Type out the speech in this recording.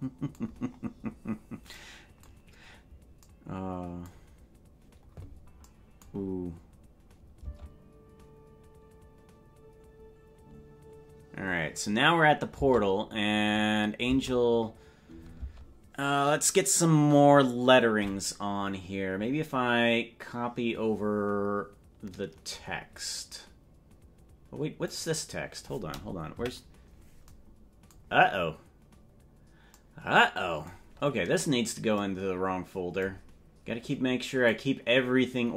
Ooh. Alright, so now we're at the portal, and Angel... let's get some more letterings on here. Maybe if I copy over the text. Oh, wait, what's this text? Hold on, hold on. Where's... Uh-oh. Uh-oh. Okay, this needs to go into the wrong folder. Gotta make sure I keep everything